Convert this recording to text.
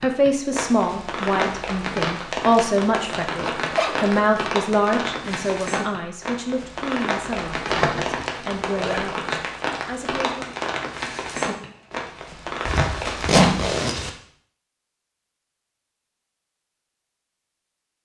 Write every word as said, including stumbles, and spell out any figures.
Her face was small, white and thin, also much freckled. Her mouth was large, and so were her eyes, which looked green in sunlight, and grey out, as it were.